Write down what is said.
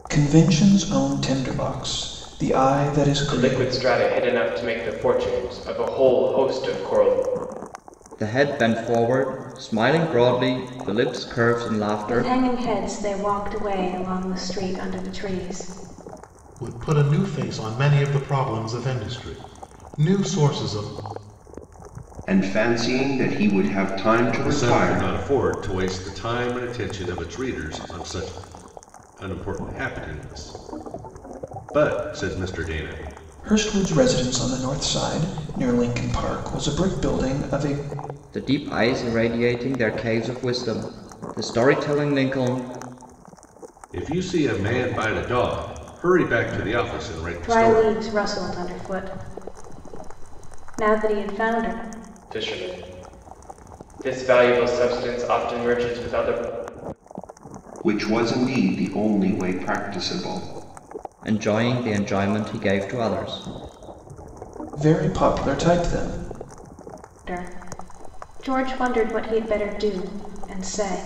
Convention's own tinderbox, the eye that is the liquid strata hid enough to make the fortunes of a whole host of coral. The head bent forward, smiling broadly, the lips curved in laughter. With hanging heads they walked away along the street under the trees. Would put a new face on many of the problems of industry. New sources of... And fancying that he would have time to retire... could not afford to waste the time and attention of its readers on such unimportant happenings. But, says Mr. Dana, Hurstwood's residence on the north side, near Lincoln Park, was a brick building of a... The deep eyes irradiating their caves of wisdom. The storytelling Lincoln. If you see a man bite a dog, hurry back to the office and write the story. Dry leaves rustled underfoot. Now that he had found her. Fisherman. This valuable substance often merges with other... Which was indeed the only way practicable. Enjoying the enjoyment he gave to others. Very popular type, then. George wondered what he had better do and say.